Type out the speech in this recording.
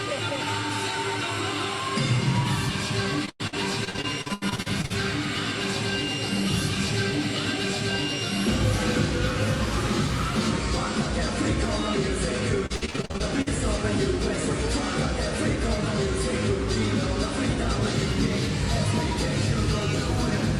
(no speech)